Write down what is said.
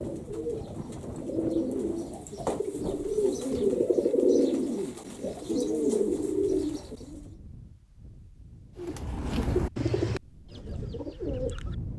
(no speech)